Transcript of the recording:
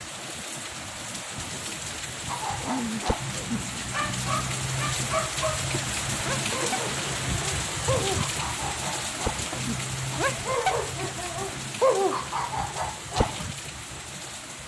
(no speech)